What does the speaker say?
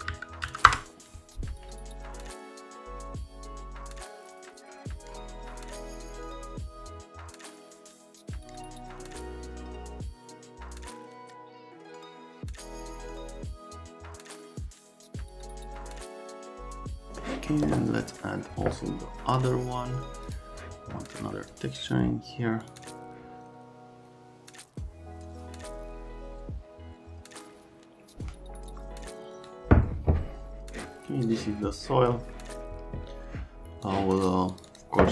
And let's add also the other one. I want another texture in here. Okay, this is the soil. I will of course